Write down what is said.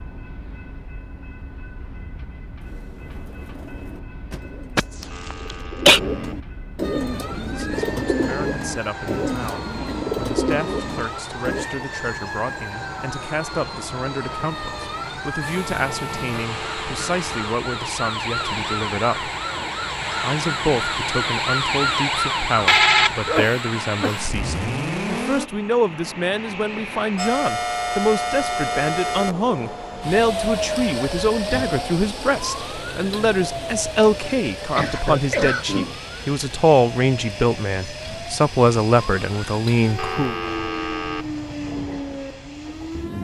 Set up in the town, with a staff of clerks to register the treasure brought in and to cast up the surrendered account books, with a view to ascertaining precisely what were the sums yet to be delivered up. Eyes of both betoken untold deeps of power, but there the resemblance ceased. The first we know of this man is when we find Jean, the most desperate bandit, unhung, nailed to a tree with his own dagger through his breast, and the letters SLK carved upon his dead cheek. He was a tall, rangy-built man, supple as a leopard and with a lean, cruel